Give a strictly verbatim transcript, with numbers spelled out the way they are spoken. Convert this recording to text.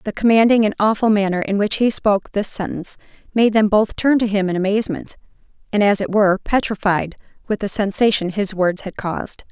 The commanding and awful manner in which he spoke this sentence made them both turn to him in amazement, and as it were, petrified with the sensation his words had caused.